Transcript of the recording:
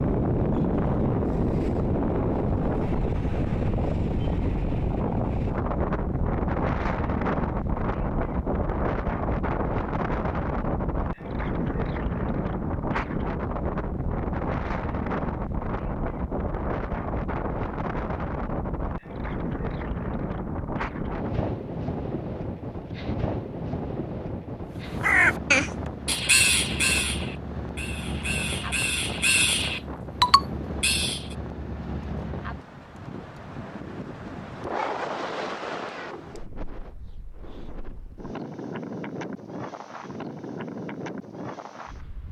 (no speech)